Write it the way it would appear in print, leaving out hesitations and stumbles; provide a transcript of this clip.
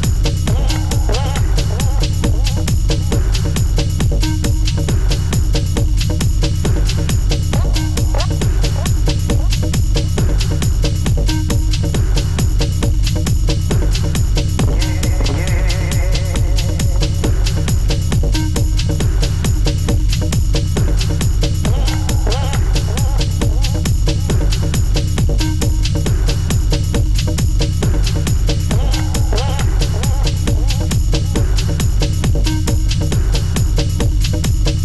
(no speech)